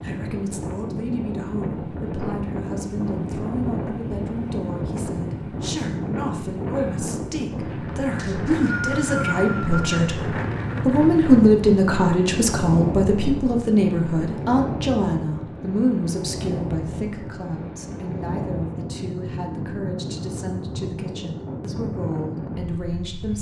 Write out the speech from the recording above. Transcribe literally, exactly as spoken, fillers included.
I reckon it's the old lady be down, replied her husband, and throwing open the bedroom door, he said, Sure enough, and no mistake, there her really did as a dry pilchard. The woman who lived in the cottage was called by the people of the neighborhood Aunt Joanna. The moon was obscured by thick clouds, and neither of the two had the courage to descend to the kitchen. These were rolled and arranged themselves